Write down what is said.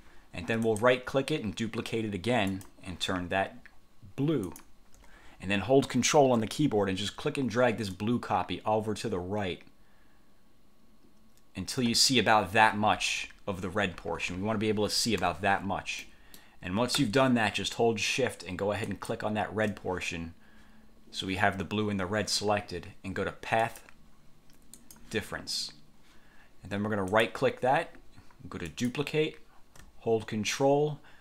And then we'll right click it and duplicate it again and turn that blue. And then hold Control on the keyboard and just click and drag this blue copy over to the right until you see about that much of the red portion. We want to be able to see about that much. And once you've done that, just hold Shift and go ahead and click on that red portion so we have the blue and the red selected, and go to Path Difference. And then we're going to right click that, go to Duplicate, hold Control,